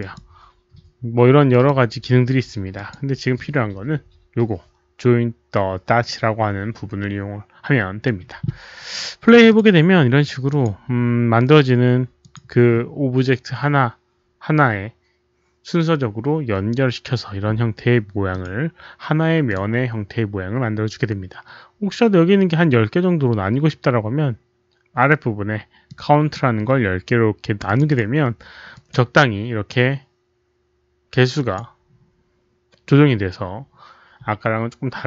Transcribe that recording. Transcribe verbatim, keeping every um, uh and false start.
뭐 이런 여러 가지 기능들이 있습니다. 근데 지금 필요한 거는 요거 join the dots라고 하는 부분을 이용하면 됩니다. 플레이 해보게 되면 이런 식으로 음, 만들어지는 그 오브젝트 하나 하나에 순서적으로 연결시켜서 이런 형태의 모양을 하나의 면의 형태의 모양을 만들어 주게 됩니다. 혹시라도 여기 있는 게 한 열 개 정도로 나뉘고 싶다라고 하면 아랫부분에 count라는 걸 열 개로 이렇게 나누게 되면 적당히 이렇게 개수가 조정이 돼서 아까랑은 조금 다른